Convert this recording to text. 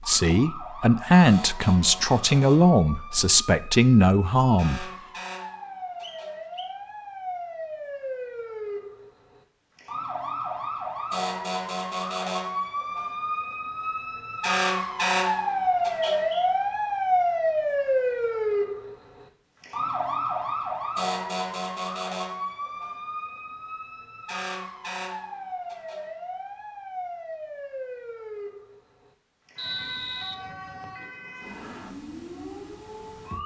See, an ant comes trotting along, suspecting no harm.